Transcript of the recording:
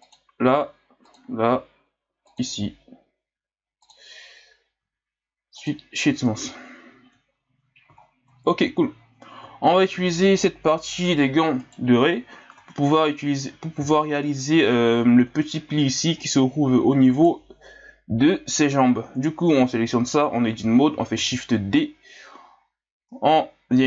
là, ici. Suite chez Semonce. Ok, cool. On va utiliser cette partie des gants de raie pour pouvoir réaliser le petit pli ici qui se trouve au niveau de ses jambes. Du coup, on sélectionne ça, on edit mode, on fait Shift D, on vient